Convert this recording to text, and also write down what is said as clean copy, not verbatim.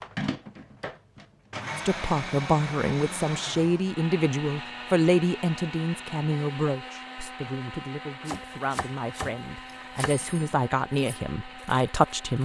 Mr. Parker bartering with some shady individual for Lady Enterdean's cameo brooch. The room to the little group surrounding my friend, and as soon as I got near him, I touched him